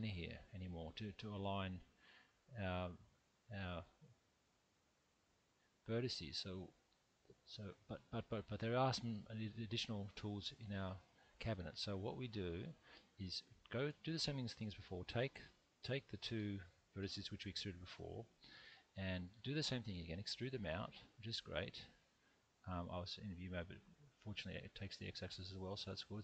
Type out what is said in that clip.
here anymore to align our vertices. But there are some additional tools in our cabinet. So what we do is do the same things before. Take the two vertices which we extruded before, and do the same thing again. Extrude them out, which is great. I was in view mode, but fortunately it takes the x-axis as well, so that's good.